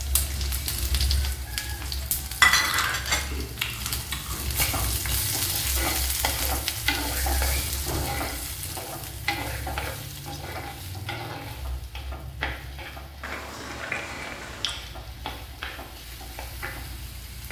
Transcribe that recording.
(no speech)